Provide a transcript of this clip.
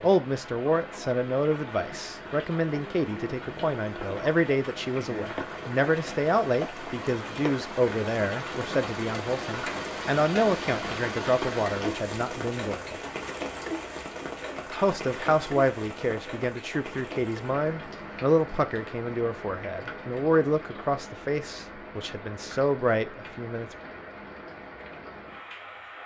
Old Mr. Worrett sent a note of advice, recommending Katy to take a quinine pill every day that she was away, never to stay out late, because the dews "over there" were said to be unwholesome, and on no account to drink a drop of water which had not been boiled. A host of housewifely cares began to troop through Katy's mind, and a little pucker came into her forehead, and a worried look across the face which had been so bright a few minutes before.